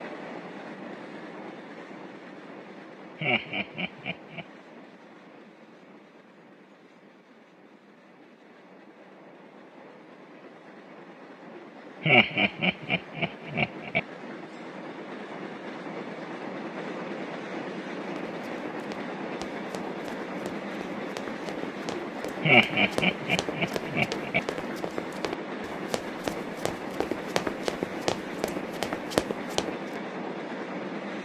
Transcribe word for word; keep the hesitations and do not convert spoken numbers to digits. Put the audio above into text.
(no speech)